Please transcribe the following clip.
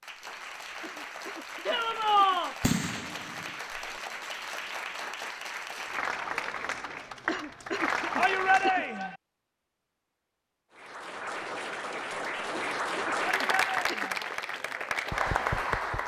Are you ready?